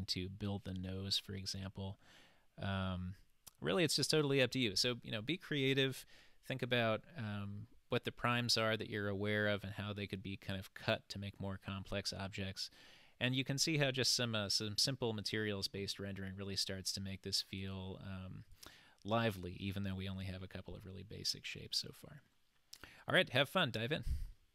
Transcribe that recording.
to build the nose, for example. Really, it's just totally up to you. So, be creative. Think about what the primes are that you're aware of and how they could be kind of cut to make more complex objects. And you can see how just some simple materials-based rendering really starts to make this feel lively, even though we only have a couple of really basic shapes so far. All right, have fun. Dive in.